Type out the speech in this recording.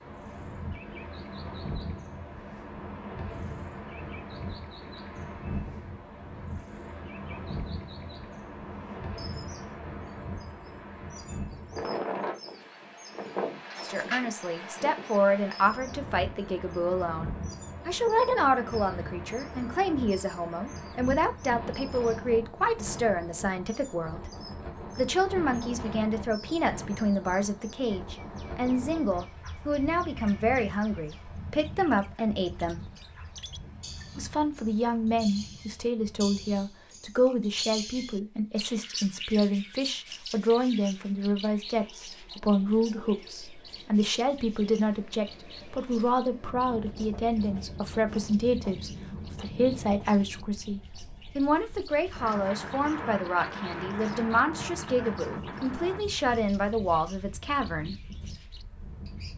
Mr. earnestly stepped forward and offered to fight the gigaboo alone. I shall write an article on the creature and claim he is a homo, and without doubt the paper will create quite a stir in the scientific world. The children monkeys began to throw peanuts between the bars of the cage, and Zingle, who had now become very hungry, picked them up and ate them. It was fun for the young men, whose tale is told here, to go with the shell people and assist in spearing fish or drawing them from the river's depths upon rude hooks, and the shell people did not object, but were rather proud of the attendance of representatives of the hillside aristocracy. In one of the great hollows formed by the rock candy lived a monstrous gigaboo, completely shut in by the walls of its cavern.